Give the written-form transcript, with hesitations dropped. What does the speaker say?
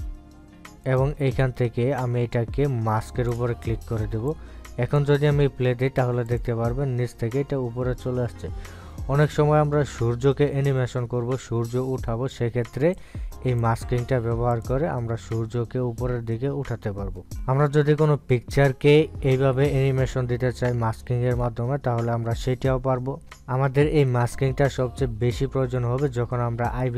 এবং এইখান থেকে আমি এটাকে মাস্কের উপরে ক্লিক করে দেব। এখন যদি আমি প্লে দিই তাহলে দেখতে পারবেন নিচ থেকে এটা উপরে চলে আসছে। অনেক সময় আমরা সূর্যকে অ্যানিমেশন করব, সূর্য উঠাবো, সেক্ষেত্রে এই মাস্কিংটা ব্যবহার করে আমরা সূর্যকে উপরের দিকে উঠাতে পারবো। আমরা যদি কোনো পিকচারকে এইভাবে অ্যানিমেশন দিতে চাই মাস্কিং এর মাধ্যমে তাহলে আমরা সেটাও পারবো। আমাদের এই মাস্কিংটা সবচেয়ে বেশি প্রয়োজন হবে যখন আমরা